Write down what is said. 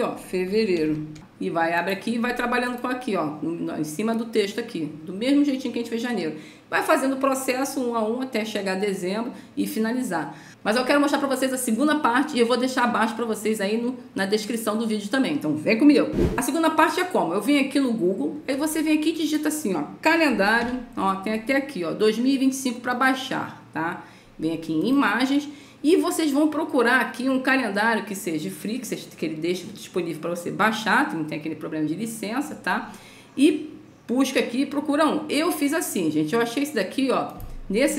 Ó, fevereiro. E vai, abre aqui e vai trabalhando com aqui, ó, em cima do texto aqui, do mesmo jeitinho que a gente fez em janeiro. Vai fazendo o processo 1 a 1 até chegar a dezembro e finalizar. Mas eu quero mostrar para vocês a segunda parte e eu vou deixar abaixo para vocês aí na descrição do vídeo também. Então vem comigo. A segunda parte é como? Eu venho aqui no Google, aí você vem aqui e digita assim, ó, calendário, ó, tem até aqui, ó, 2025 para baixar, tá? Vem aqui em imagens e vocês vão procurar aqui um calendário que seja free, que ele deixe disponível para você baixar, não tem aquele problema de licença, tá? E busca aqui e procura um. Eu fiz assim, gente, eu achei esse daqui, ó, nesse